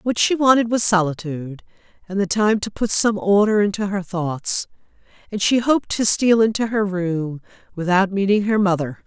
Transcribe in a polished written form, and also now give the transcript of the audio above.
What she wanted was solitude, and the time to put some order into her thoughts, and she hoped to steal into her room without meeting her mother.